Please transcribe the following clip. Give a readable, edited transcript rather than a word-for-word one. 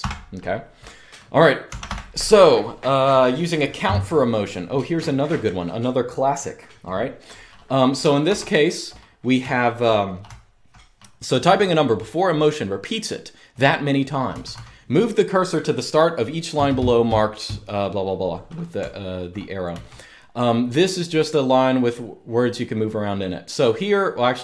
Okay. All right. So using a count for a motion. Oh, here's another good one. Another classic. All right. So in this case, we have, so typing a number before a motion repeats it that many times. Move the cursor to the start of each line below marked blah, blah, blah, with the arrow. This is just a line with words you can move around in it. So here, well, actually,